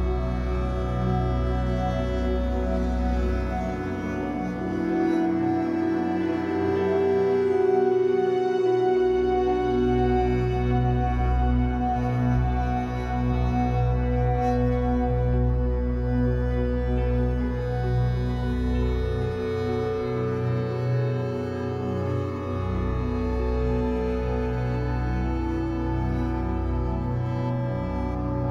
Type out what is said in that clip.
(no speech)